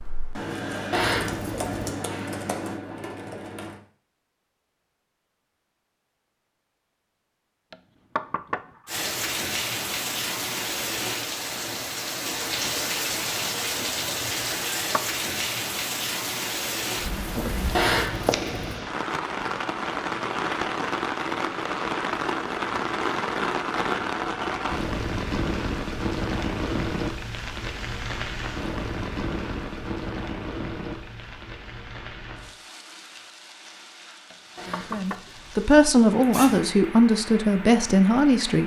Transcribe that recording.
The person of all others who understood her best in Harley Street.